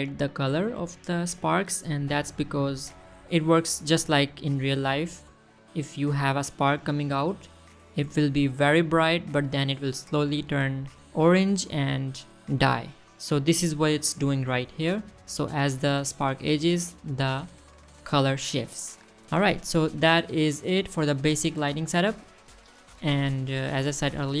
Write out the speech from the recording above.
the color of the sparks, and that's because it works just like in real life. If you have a spark coming out, it will be very bright, but then it will slowly turn orange and die. So this is what it's doing right here. So as the spark ages, the color shifts. Alright, so that is it for the basic lighting setup. And as I said earlier,